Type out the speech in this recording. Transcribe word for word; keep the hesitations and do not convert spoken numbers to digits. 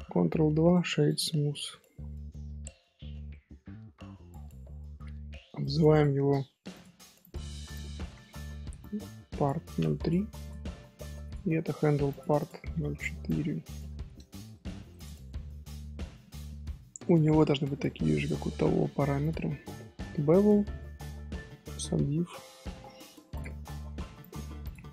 контрол два, Shade Smooth. Обзываем его Part ноль три. И это Handle Part ноль четыре. У него должны быть такие же, как у того, параметры. Bevel, Subdiv,